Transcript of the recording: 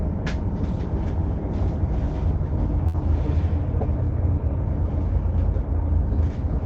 (no speech)